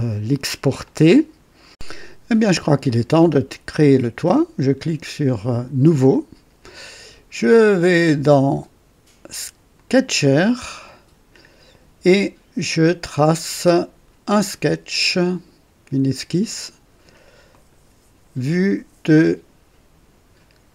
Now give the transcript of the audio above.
l'exporter. Eh bien, je crois qu'il est temps de créer le toit. Je clique sur « Nouveau ». Je vais dans Sketcher et je trace un sketch, une esquisse, vue de